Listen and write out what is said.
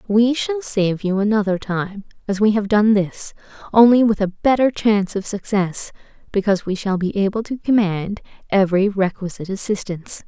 We shall save you another time, as we have done this, only with a better chance of success, because we shall be able to command every requisite assistance.